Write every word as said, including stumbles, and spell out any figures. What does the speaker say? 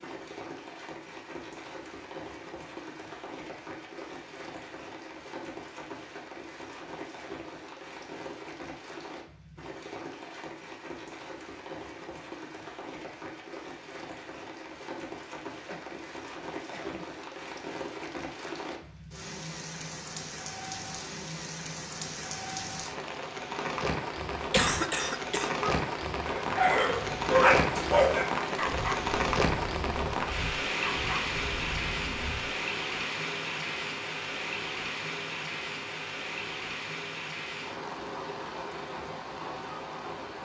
(no speech)